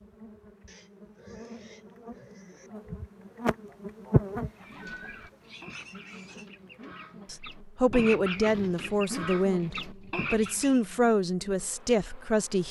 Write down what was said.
hoping it would deaden the force of the wind, but it soon froze into a stiff, crusty